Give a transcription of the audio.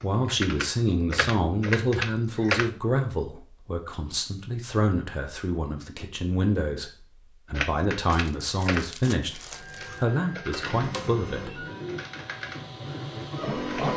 While she was singing the song, little handfuls of gravel were constantly thrown at her through one of the kitchen windows, and by the time the song was finished, her lap was quite full of it.